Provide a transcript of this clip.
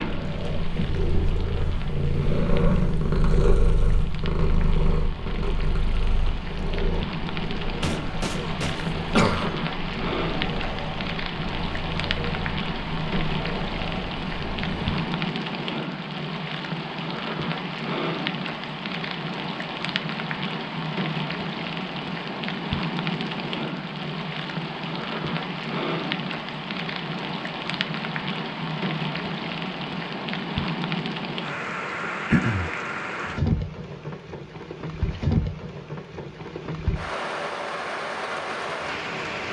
(no speech)